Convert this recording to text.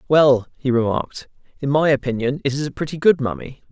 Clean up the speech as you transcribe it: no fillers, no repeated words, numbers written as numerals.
"Well," he remarked, "in my opinion, it is a pretty good mummy."